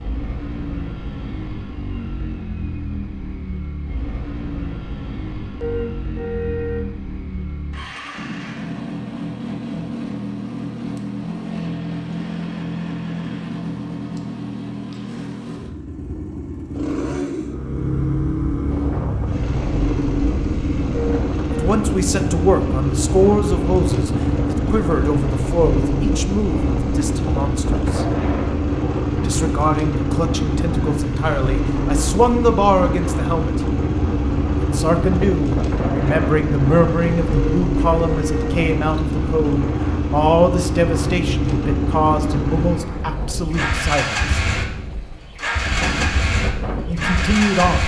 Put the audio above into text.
Once we set to work on the scores of hoses that quivered over the floor with each move of the distant monsters. Disregarding the clutching tentacles entirely, I swung the bar against the helmet. And Sarka knew, remembering the murmuring of the blue column as it came out of the code, all this devastation had been caused in almost absolute silence. He continued on,